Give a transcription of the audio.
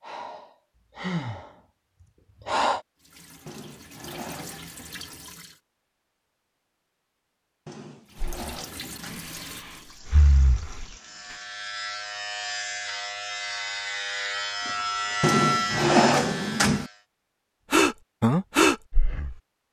(no speech)